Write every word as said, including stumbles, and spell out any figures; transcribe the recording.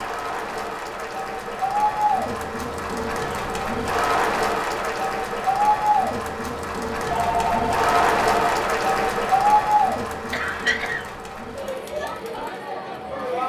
(no speech)